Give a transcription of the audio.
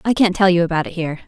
I can't tell you about it here.